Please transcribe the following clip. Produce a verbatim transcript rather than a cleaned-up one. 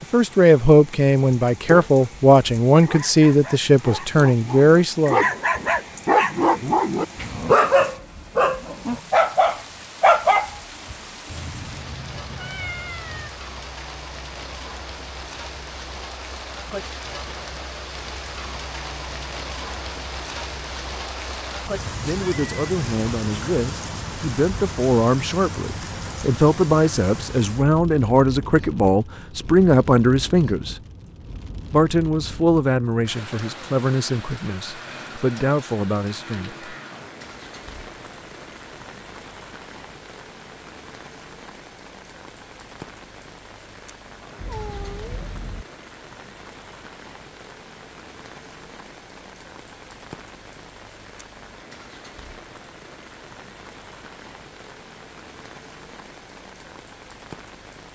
The first ray of hope came when, by careful watching, one could see that the ship was turning very slowly. Then with his other hand on his wrist, he bent the forearm sharply, and felt the biceps, as round and hard as a cricket ball, spring up under his fingers. Barton was full of admiration for his cleverness and quickness, but doubtful about his strength.